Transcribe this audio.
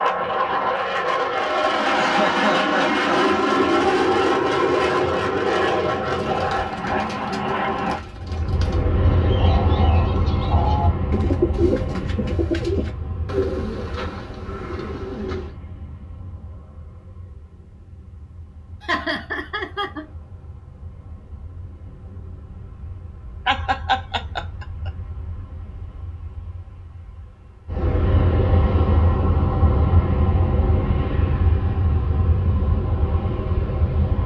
(no speech)